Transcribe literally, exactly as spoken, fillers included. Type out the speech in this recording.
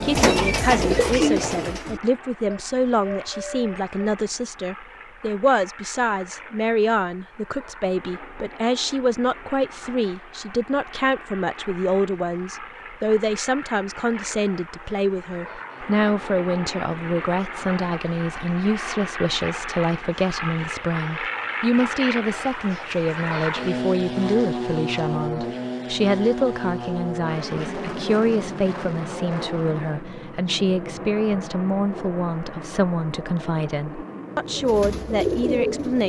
Kitty, their cousin, also seven, had lived with them so long that she seemed like another sister. There was, besides, Marianne, the cook's baby, but as she was not quite three, she did not count for much with the older ones, though they sometimes condescended to play with her. Now for a winter of regrets and agonies and useless wishes till I forget him in the spring. You must eat of the second tree of knowledge before you can do it, Felicia Armand. She had little carking anxieties, a curious faithfulness seemed to rule her, and she experienced a mournful want of someone to confide in. Not sure that either explanation